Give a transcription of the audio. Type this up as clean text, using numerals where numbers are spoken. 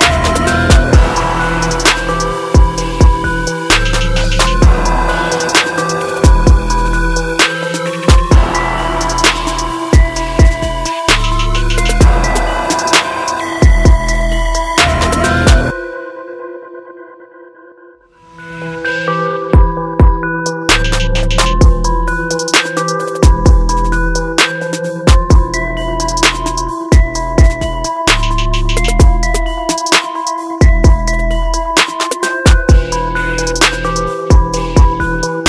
(no speech)